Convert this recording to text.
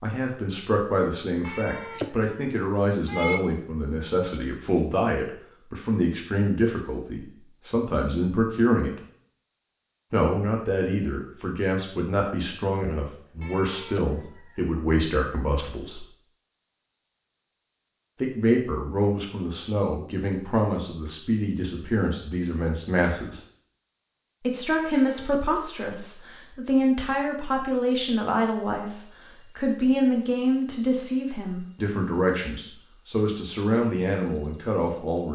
I have been struck by the same fact, but I think it arises not only from the necessity of full diet, but from the extreme difficulty, sometimes in procuring it. No, not that either, for gas would not be strong enough, and worse still, it would waste our combustibles. Thick vapor rose from the snow, giving promise of the speedy disappearance of these immense masses. It struck him as preposterous that the entire population of Edelweiss could be in the game to deceive him. Different directions, so as to surround the animal and cut off all